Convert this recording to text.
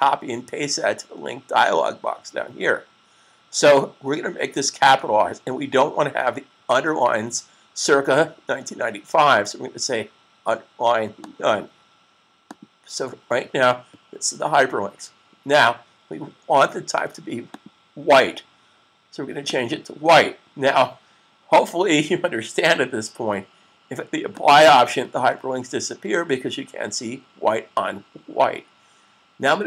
copy and paste that to the link dialog box down here. So we're going to make this capitalized, and we don't want to have the underlines circa 1995, so we're going to say underline none. So right now, this is the hyperlinks. Now, we want the type to be white, so we're going to change it to white. Now, hopefully you understand at this point, if the apply option, the hyperlinks disappear because you can't see white on white. Now I'm going